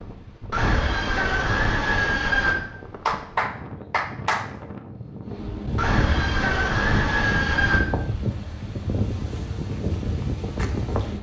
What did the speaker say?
(no speech)